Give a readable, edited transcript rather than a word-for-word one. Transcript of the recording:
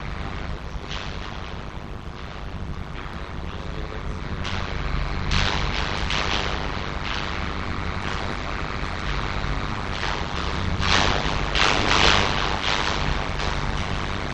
(no speech)